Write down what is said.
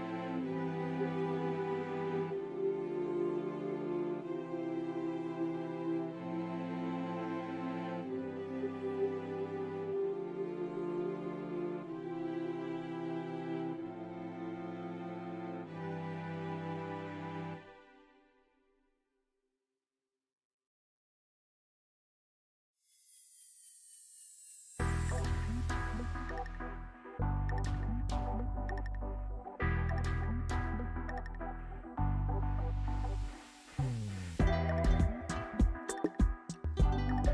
(no speech)